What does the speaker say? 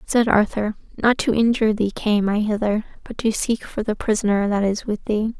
Said Arthur, Not to injure thee came I hither, but to seek for the prisoner that is with thee.